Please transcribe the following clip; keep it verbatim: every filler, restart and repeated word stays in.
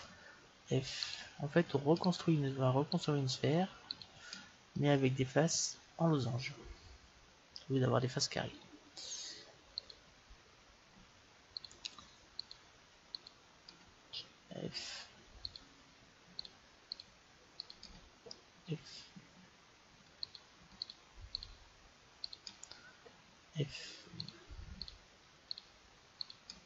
F. En fait, on reconstruit une, on va reconstruire une sphère, mais avec des faces en losange, au lieu d'avoir des faces carrées. F. F. F.